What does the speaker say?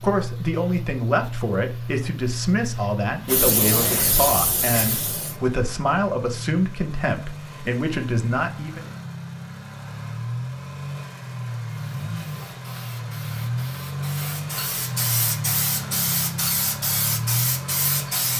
Of course, the only thing left for it is to dismiss all that with a wave of its paw, and with a smile of assumed contempt, in which it does not even...